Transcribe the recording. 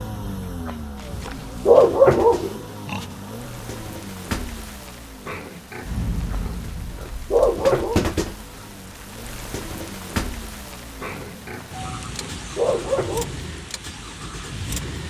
(no speech)